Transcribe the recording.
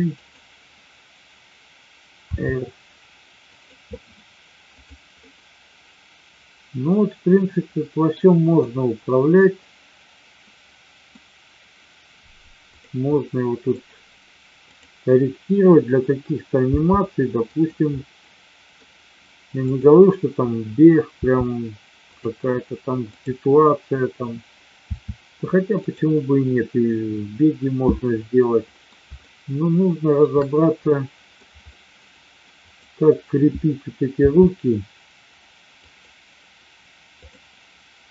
Ну вот, в принципе, во всем можно управлять. Можно его тут корректировать для каких-то анимаций. Допустим, я не говорю, что там бег, прям какая-то там ситуация там. Хотя почему бы и нет, и в беге можно сделать. Но нужно разобраться, как крепить вот эти руки.